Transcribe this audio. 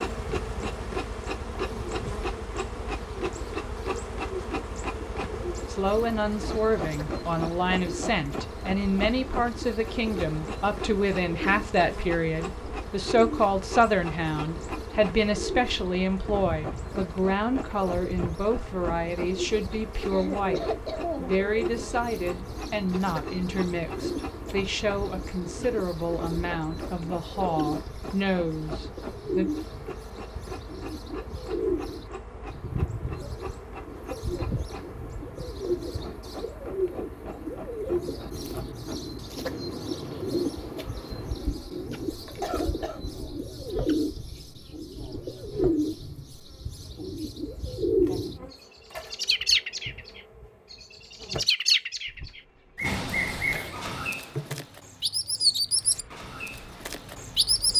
Slow and unswerving on a line of scent, and in many parts of the kingdom, up to within half that period, the so-called southern hound had been especially employed. The ground color in both varieties should be pure white, very decided and not intermixed. They show a considerable amount of the haw, nose,